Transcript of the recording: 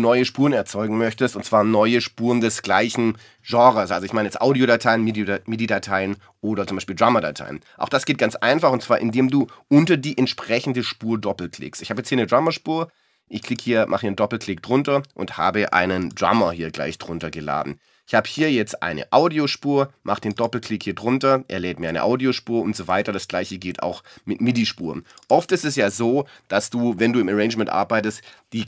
neue Spuren erzeugen möchtest, und zwar neue Spuren des gleichen Genres. Also ich meine jetzt Audiodateien, MIDI-Dateien oder zum Beispiel Drummer-Dateien. Auch das geht ganz einfach, und zwar indem du unter die entsprechende Spur doppelklickst. Ich habe jetzt hier eine Drummer-Spur, ich klicke hier, mache hier einen Doppelklick drunter und habe einen Drummer hier gleich drunter geladen. Ich habe hier jetzt eine Audiospur, mache den Doppelklick hier drunter, er lädt mir eine Audiospur und so weiter. Das gleiche geht auch mit MIDI-Spuren. Oft ist es ja so, dass du, wenn du im Arrangement arbeitest, die